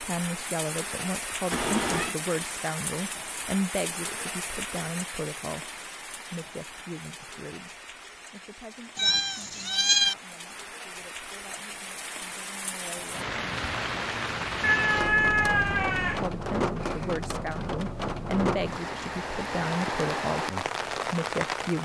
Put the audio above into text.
Camnus yelled at called attention to the word scoundrel, and begged that it could be put down in the protocol. Matthias fumed with rage. If the peasants had asked him to run out in the next, he would have pulled out his knife and given him away. Called attention to the word scoundrel, and begged that it should be put down in the protocol. Matthias fumed.